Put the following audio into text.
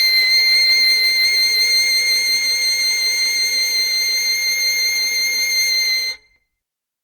(no speech)